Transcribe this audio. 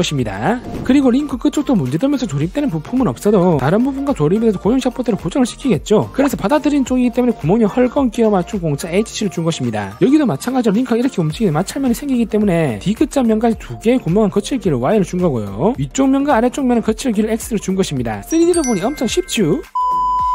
것입니다. 그리고 링크 끝쪽도 문제되면서 조립되는 부품은 없어도 다른 부분과 조립에 대해서 고정 샤프트를 고정을 시키겠죠. 그래서 받아들인 쪽이기 때문에 구멍에 헐건 끼워 맞춘 공짜 HC를 준 것입니다. 여기도 마찬가지로 링크가 이렇게 움직이는 마찰면이 생기기 때문에 D끝자 면까지 두 개의 구멍은 거칠기를 Y를 준 거고요. 위쪽 면과 아래쪽 면은 거칠기를 X를 준 것입니다. 3D로 보니 엄청 쉽죠?